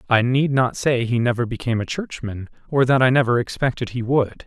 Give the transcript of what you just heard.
I need not say he never became a churchman, or that I never expected he would.